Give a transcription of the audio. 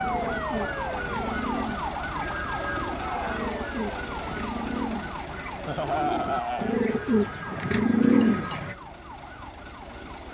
(no speech)